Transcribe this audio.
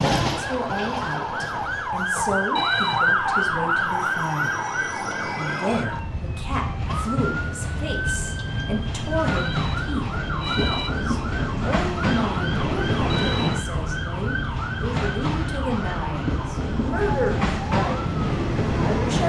lights were all out, and so he worked his way to the farm. And then the cat flew in his face and tore him to pieces. Oh my, poor Captain, says Lloyd, is lean to the nines. Murder!